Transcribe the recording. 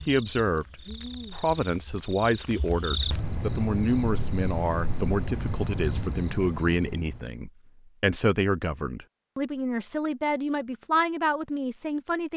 He observed, Providence has wisely ordered that the more numerous men are, the more difficult it is for them to agree in anything. And so they are governed. Sleeping in your silly bed, you might be flying about with me, saying funny things